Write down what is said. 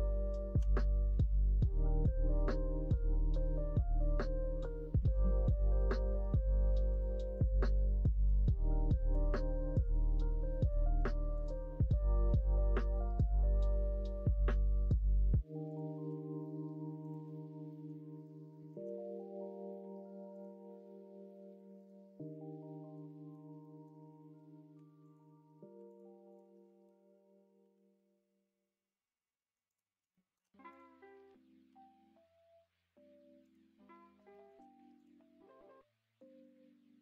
(no speech)